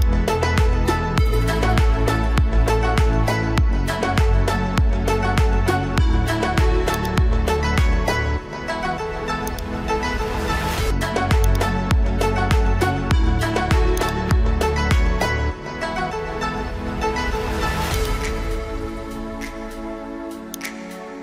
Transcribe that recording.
(no speech)